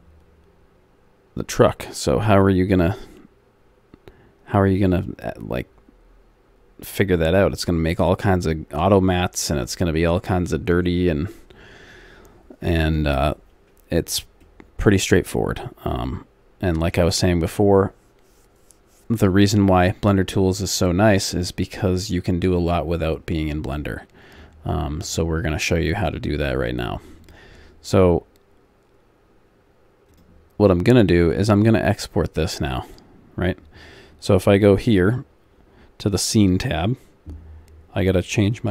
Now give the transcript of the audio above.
the truck. So how are you gonna like figure that out? It's gonna make all kinds of auto mats, and it's gonna be all kinds of dirty, and it's pretty straightforward. And like I was saying before, the reason why Blender Tools is so nice is because you can do a lot without being in Blender. So we're going to show you how to do that right now. So what I'm going to do is I'm going to export this now, right? So if I go here to the Scene tab, I got to change my